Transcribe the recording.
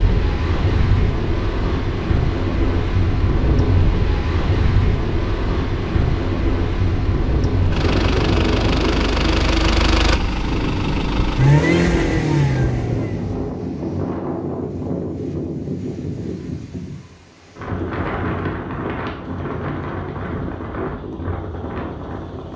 (no speech)